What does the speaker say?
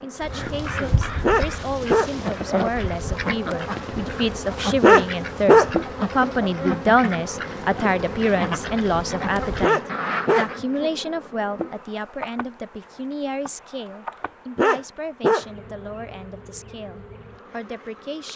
In such cases, there is always symptoms more or less of fever, with fits of shivering and thirst, accompanied with dullness, a tired appearance, and loss of appetite. The accumulation of wealth at the upper end of the pecuniary scale implies privation at the lower end of the scale, or depreciation